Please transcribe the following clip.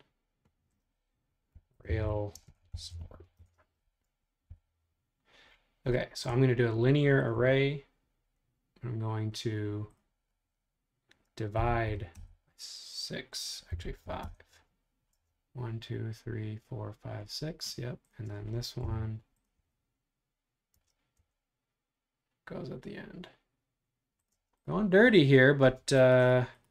Rail Sport. Okay, so I'm going to do a linear array. I'm going to divide 6, actually 5. 1, 2, 3, 4, 5, 6. Yep. And then this one goes at the end. Going dirty here, but